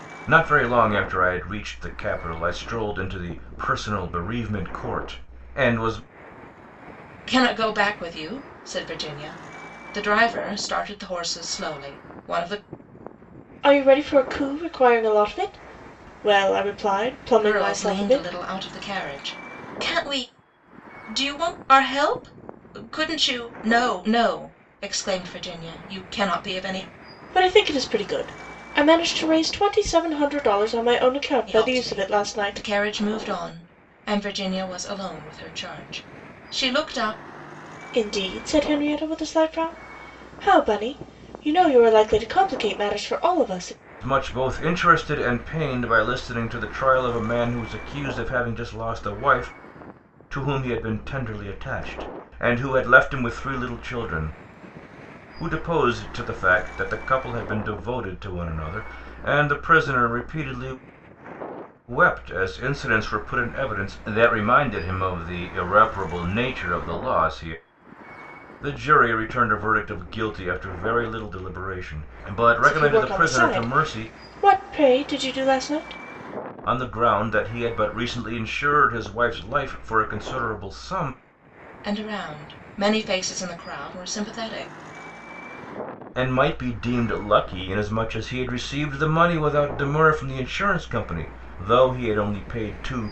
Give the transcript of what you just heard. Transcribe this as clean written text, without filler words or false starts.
Not very long after I had reached the capital I strolled into the personal bereavement court, and was... "Cannot go back with you," said Virginia. The driver started the horses slowly. One of the... "Are you ready for a coup requiring a lot of it?" "Well," I replied, plumbing myself a bit. A little out of the carriage. "Can't we... Do you want our help? Couldn't you... No, exclaimed Virginia. "You cannot be of any..." "But I think it is pretty good. I managed to raise $2,700 on my own account by the use of it last night." The carriage moved on, and Virginia was alone with her charge. She looked up. "Indeed?" said Henrietta with a slight frown. "How, Bunny? You know you are likely to complicate matters for all of us." Much both interested and pained by listening to the trial of a man who was accused of having just lost a wife to whom he had been tenderly attached, and who had left him with 3 little children, who deposed to the fact that the couple had been devoted to one another, and the prisoner repeatedly wept as incidents were put in evidence that reminded him of the irreparable nature of the loss he... The jury returned a verdict of guilty after very little deliberation, but recommended the prisoner to mercy. "What, pray, did you do last night?" "On the ground that he had but recently insured his wife's life for a considerable sum." And around, many faces in the crowd were sympathetic. "And might be deemed lucky inasmuch as he had received the money without demur from the insurance company, though he had only paid 2